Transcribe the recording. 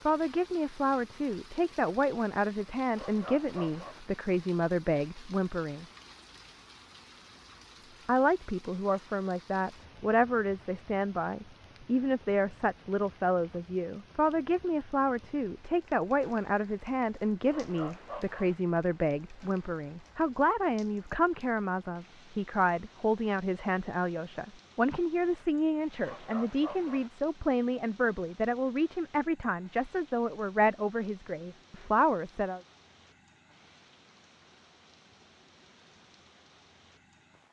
Father, give me a flower too. Take that white one out of his hand and give it me, the crazy mother begged, whimpering. I like people who are firm like that, whatever it is they stand by, even if they are such little fellows as you. Father, give me a flower too. Take that white one out of his hand and give it me, the crazy mother begged, whimpering. How glad I am you've come, Karamazov, he cried, holding out his hand to Alyosha. One can hear the singing in church, and the deacon reads so plainly and verbally that it will reach him every time, just as though it were read over his grave. Flowers, said Alyosha.